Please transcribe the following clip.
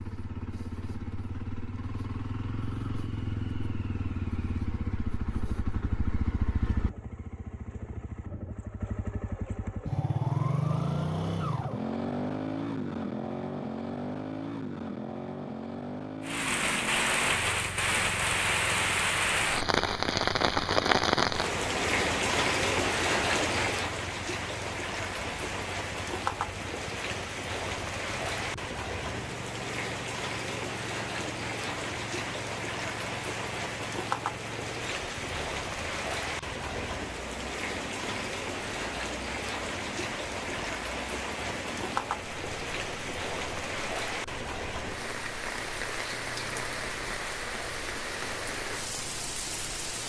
(no speech)